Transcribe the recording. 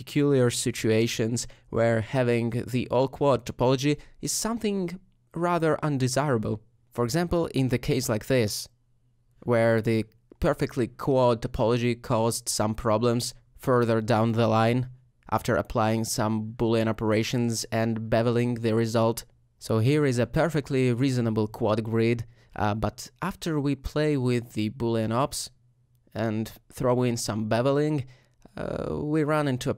peculiar situations where having the all-quad topology is something rather undesirable. For example, in the case like this, where the perfectly quad topology caused some problems further down the line after applying some Boolean operations and beveling the result. So here is a perfectly reasonable quad grid, but after we play with the Boolean ops and throw in some beveling, we run into a